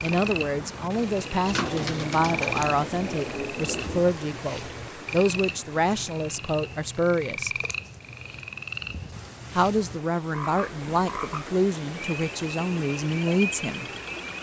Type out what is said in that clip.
In other words, only those passages in the Bible are authentic which the clergy quote. Those which the rationalists quote are spurious. How does the Rev. Barton like the conclusion to which his own reasoning leads him?